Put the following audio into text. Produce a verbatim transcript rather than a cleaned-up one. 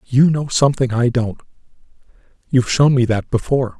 You know something I don't. You've shown me that before.